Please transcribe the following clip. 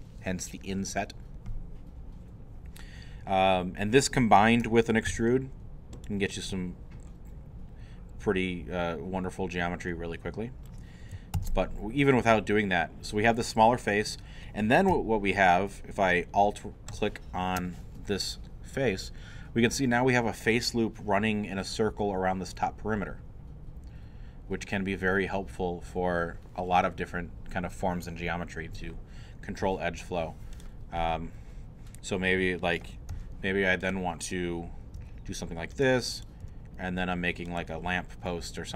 hence the inset. And this combined with an extrude can get you some pretty wonderful geometry really quickly. But even without doing that, so we have the smaller face, and then what we have, if I alt-click on this face, we can see now we have a face loop running in a circle around this top perimeter, which can be very helpful for a lot of different kind of forms and geometry to control edge flow. So maybe I then want to do something like this, and then I'm making like a lamp post or something.